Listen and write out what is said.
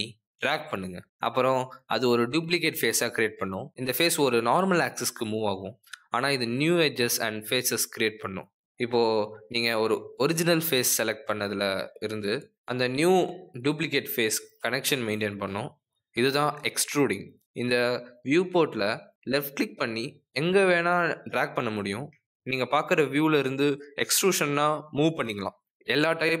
Track பண்ணுங்க. அப்புறம் அது ஒரு டூப்ளிகேட் ஃபேஸாக கிரியேட் பண்ணும். இந்த ஃபேஸ் ஒரு நார்மல் ஆக்சிஸ்க்கு மூவ் ஆகும், ஆனால் இது new edges and faces create பண்ணும். இப்போது நீங்கள் ஒரு ஒரிஜினல் ஃபேஸ் செலக்ட் பண்ணதில் இருந்து அந்த new duplicate face connection maintain பண்ணும். இதுதான் எக்ஸ்ட்ரூடிங். இந்த வியூ போர்ட்டில் லெஃப்ட் கிளிக் பண்ணி எங்கே வேணால் ட்ராக் பண்ண முடியும். நீங்கள் பார்க்குற வியூவில் இருந்து எக்ஸ்ட்ரூஷன்னா மூவ் பண்ணிக்கலாம். எல்லா டைப்